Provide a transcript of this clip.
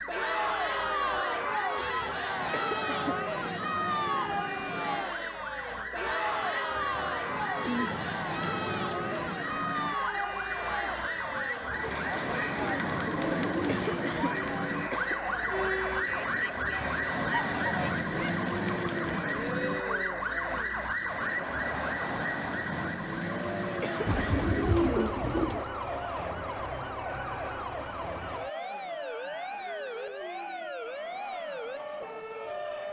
(no speech)